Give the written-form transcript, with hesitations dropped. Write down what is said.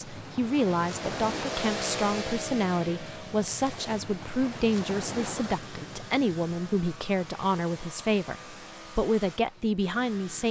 he realized that Dr. Kemp's strong personality was such as would prove dangerously seductive to any woman whom he cared to honor with his favor. But with a "get thee behind me, Satan!"